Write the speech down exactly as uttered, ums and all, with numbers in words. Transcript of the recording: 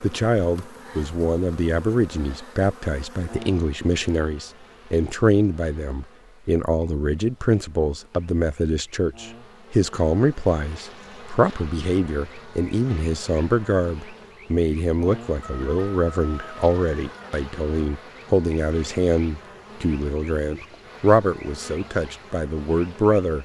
The child was one of the Aborigines baptized by the English missionaries and trained by them in all the rigid principles of the Methodist Church. His calm replies, proper behavior, and even his somber garb made him look like a little reverend already, by Dolene, holding out his hand to little Grant. Robert was so touched by the word brother